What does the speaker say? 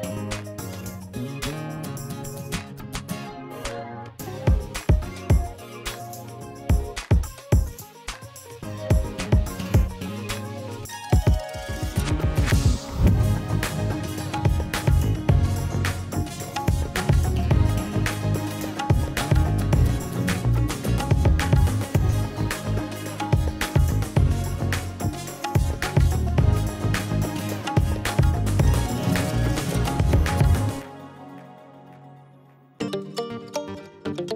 (no speech)